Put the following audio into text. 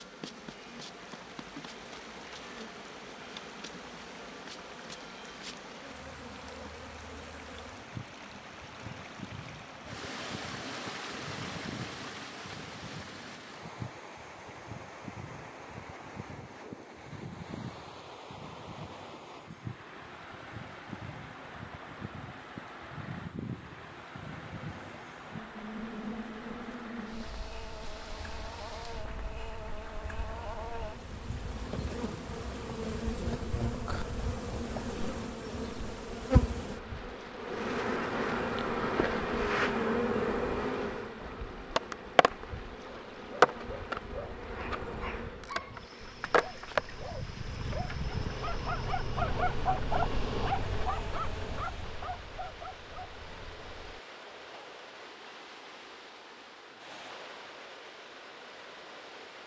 (no speech)